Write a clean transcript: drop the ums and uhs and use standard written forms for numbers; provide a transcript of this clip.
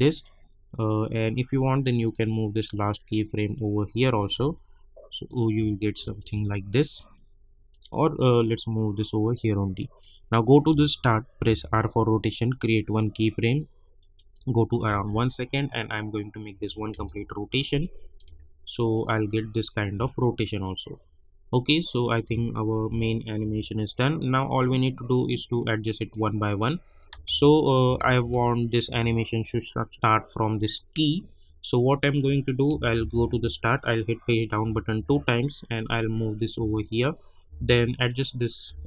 this, and if you want then you can move this last keyframe over here also, so you will get something like this. Or let's move this over here only. Now go to the start, press R for rotation, create one keyframe, go to around 1 second, and I'm going to make this one complete rotation, so I'll get this kind of rotation also. Okay, so I think our main animation is done. Now all we need to do is to adjust it one by one. So I want this animation should start from this T. So what I'm going to do, I'll go to the start, I'll hit page down button 2 times, and I'll move this over here, then adjust this